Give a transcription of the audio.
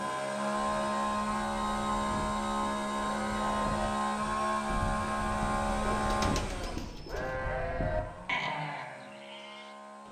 (no speech)